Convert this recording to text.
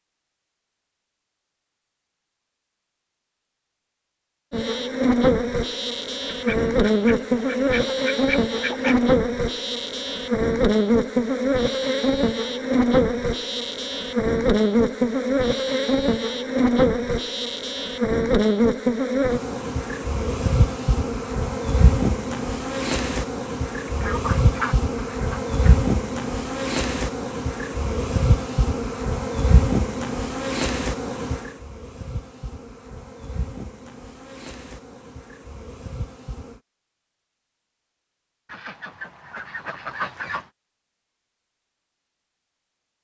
(no speech)